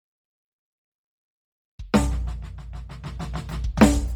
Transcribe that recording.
(no speech)